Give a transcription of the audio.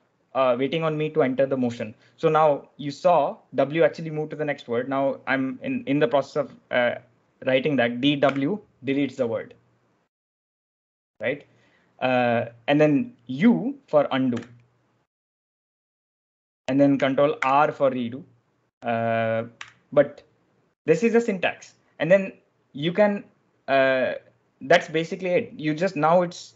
waiting on me to enter the motion. So now you saw W actually move to the next word. Now I'm in the process of writing that DW deletes the word, right? And then U for undo. And then Control R for redo. But this is a syntax. And then you can, that's basically it. You just, now it's